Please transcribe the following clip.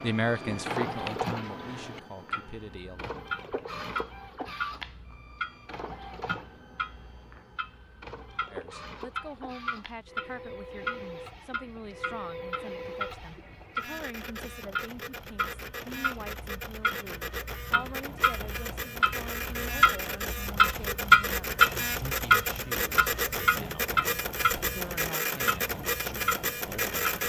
The Americans frequently term what we should call cupidity a lot. Let's go home and patch the carpet with your Edens, something really strong, and send it to fetch them. The coloring consisted of dainty pinks, creamy whites, and pale blue. All running together gives the form in the other one shade into another.